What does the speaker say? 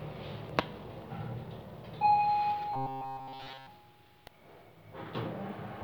(no speech)